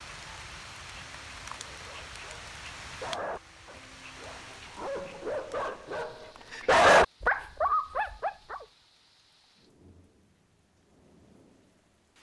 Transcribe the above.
(no speech)